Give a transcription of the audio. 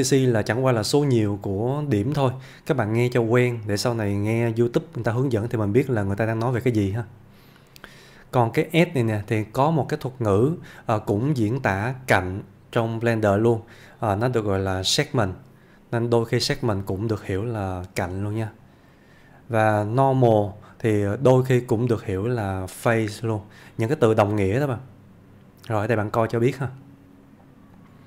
CC là chẳng qua là số nhiều của điểm thôi. Các bạn nghe cho quen để sau này nghe YouTube người ta hướng dẫn thì mình biết là người ta đang nói về cái gì ha. Còn cái edge này nè thì có một cái thuật ngữ cũng diễn tả cạnh trong Blender luôn. Nó được gọi là segment. Nên đôi khi segment cũng được hiểu là cạnh luôn nha. Và normal thì đôi khi cũng được hiểu là face luôn. Những cái từ đồng nghĩa đó mà. Rồi để bạn coi cho biết ha.